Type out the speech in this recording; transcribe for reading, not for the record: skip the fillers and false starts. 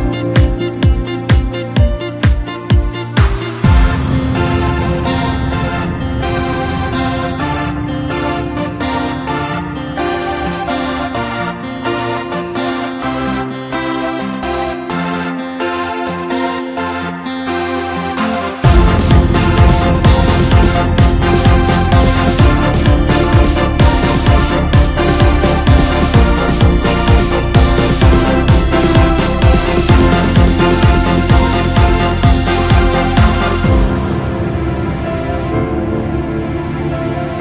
(no speech)